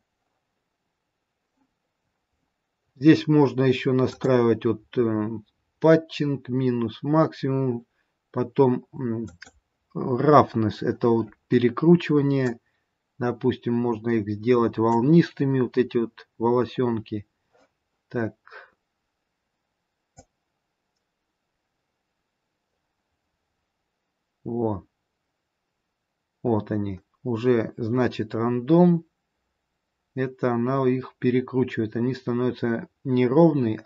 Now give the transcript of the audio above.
Здесь можно еще настраивать вот патчинг, минус, максимум. Потом roughness, это вот перекручивание. Допустим, можно их сделать волнистыми, вот эти вот волосенки. Так. Вот. Вот они. Уже значит рандом. Это она их перекручивает. Они становятся неровные.